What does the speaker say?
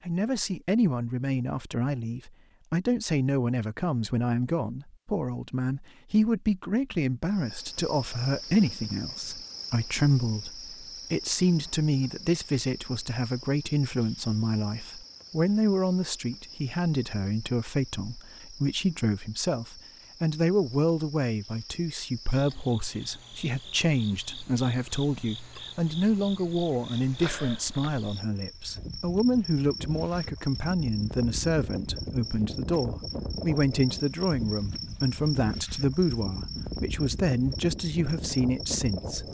I never see anyone remain after I leave. I don't say no one ever comes when I am gone. Poor old man, he would be greatly embarrassed to offer her anything else. I trembled. It seemed to me that this visit was to have a great influence on my life. When they were on the street, he handed her into a phaeton, which he drove himself, and they were whirled away by 2 superb horses. She had changed, as I have told you, and no longer wore an indifferent smile on her lips. A woman who looked more like a companion than a servant opened the door. We went into the drawing-room, and from that to the boudoir, which was then just as you have seen it since.